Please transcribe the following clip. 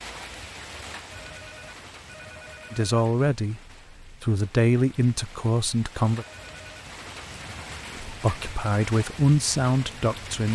It is already, through the daily intercourse and conversation, occupied with unsound doctrine